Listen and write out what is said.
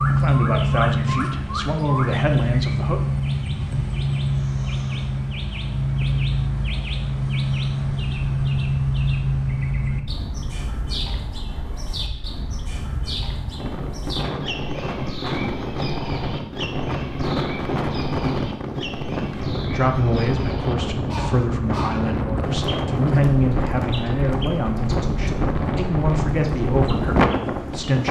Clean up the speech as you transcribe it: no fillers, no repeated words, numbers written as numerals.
Climbed about 1,000 feet, swung over the headlands of the Hook. Dropping away as my course took me further from the highland waters, to me hanging in having my air lay on things as it should. I didn't want to forget the overcurrent stench